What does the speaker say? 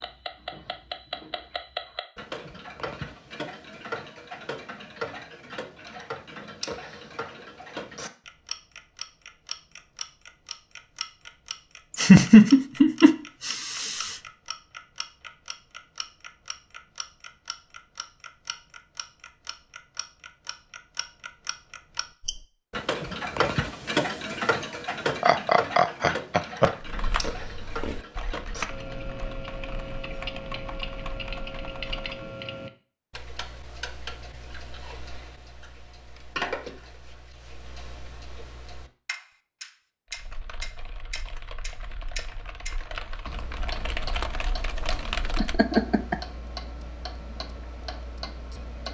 (no speech)